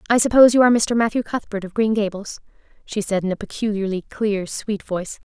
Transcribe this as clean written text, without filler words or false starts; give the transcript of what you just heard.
"I suppose you are Mr. Matthew Cuthbert of Green Gables?" she said in a peculiarly clear, sweet voice.